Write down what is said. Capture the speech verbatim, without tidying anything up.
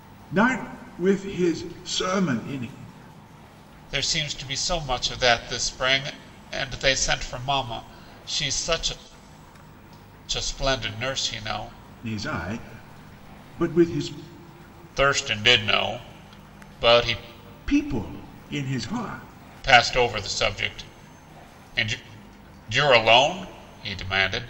not with his sermon any. There seems to be so much of that this spring, and they sent for Mama. She's such a, such a splendid nurse, you know. His eye, but with his... Thurston did know, but he... people in his heart. Passed over the subject. And you're alone? He demanded.